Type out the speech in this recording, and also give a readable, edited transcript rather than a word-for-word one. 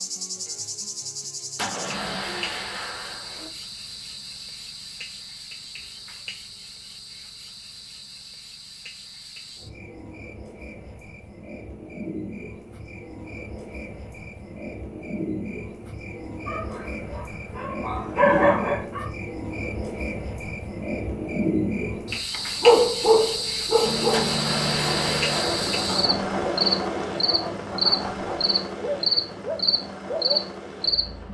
(no speech)